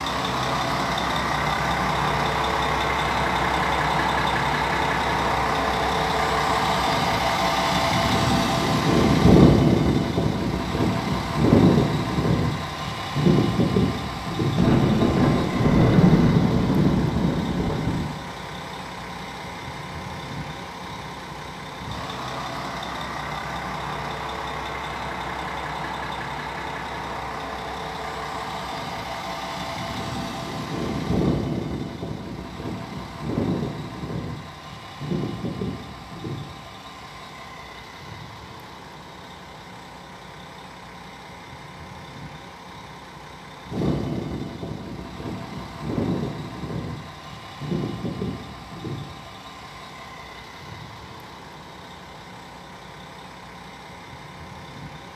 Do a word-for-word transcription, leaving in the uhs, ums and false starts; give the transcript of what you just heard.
(no speech)